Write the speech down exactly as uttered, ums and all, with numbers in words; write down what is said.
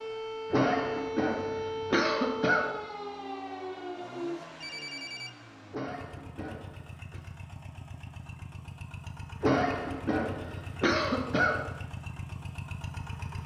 (no speech)